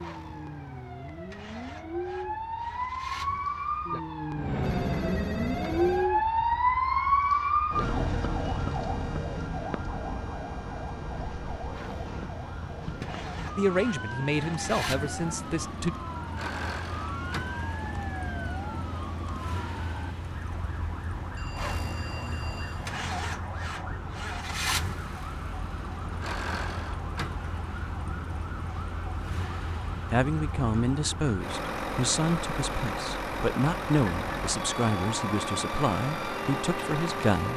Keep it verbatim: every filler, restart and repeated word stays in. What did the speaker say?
The arrangement he made himself ever since this took. Having become indisposed, his son took his place, but not knowing the subscribers he wished to supply, he took for his gun